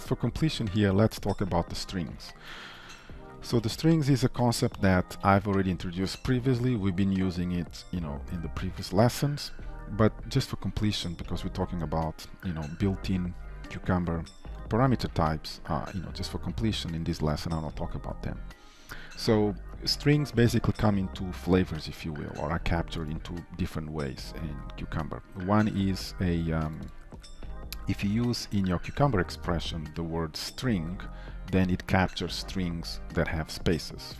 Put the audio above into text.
For completion here, let's talk about the strings. So the strings is a concept that I've already introduced previously. We've been using it, in the previous lessons, but just for completion, because we're talking about, built-in Cucumber parameter types, just for completion in this lesson, I'll not talk about them. So strings basically come in two flavors, if you will, or are captured in two different ways in Cucumber. One is if you use in your Cucumber expression the word string, then it captures strings that have spaces.